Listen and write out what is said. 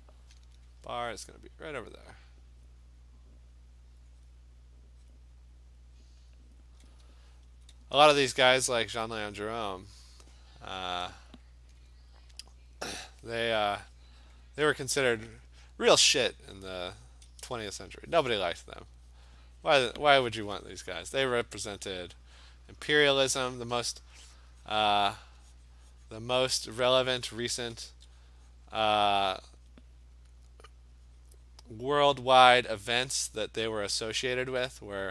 bar is going to be right over there. A lot of these guys, like Jean-Léon Gérôme, they were considered real shit in the 20th century. Nobody liked them. Why would you want these guys? They represented imperialism. The most relevant recent worldwide events that they were associated with were